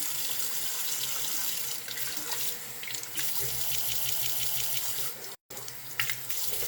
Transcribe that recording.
(no speech)